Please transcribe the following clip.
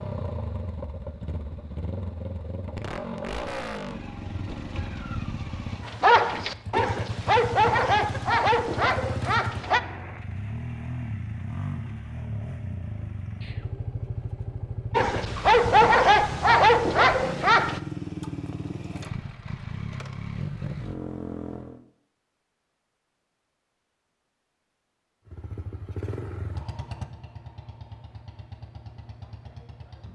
(no speech)